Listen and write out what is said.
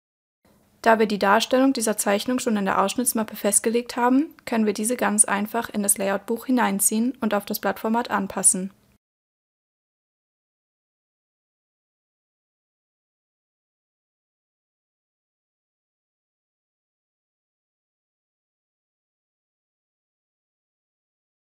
Da wir die Darstellung dieser Zeichnung schon in der Ausschnittsmappe festgelegt haben, können wir diese ganz einfach in das Layout-Buch hineinziehen und auf das Blattformat anpassen.